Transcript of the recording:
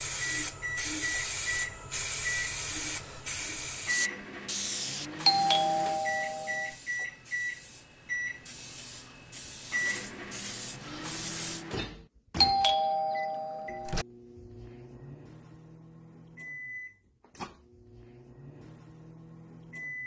(no speech)